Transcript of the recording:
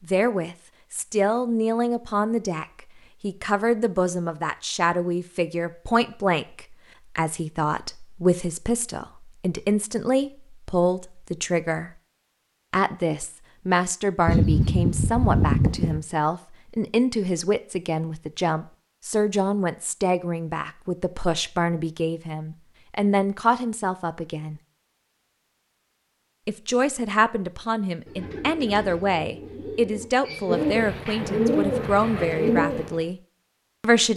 Therewith, still kneeling upon the deck, he covered the bosom of that shadowy figure point blank, as he thought, with his pistol, and instantly pulled the trigger. At this, Master Barnaby came somewhat back to himself, and into his wits again with the jump. Sir John went staggering back with the push Barnaby gave him, and then caught himself up again. If Joyce had happened upon him in any other way, it is doubtful if their acquaintance would have grown very rapidly. Never should